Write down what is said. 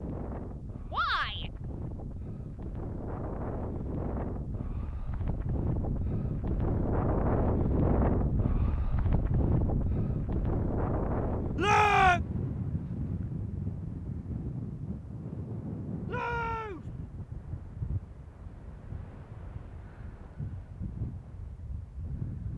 Why?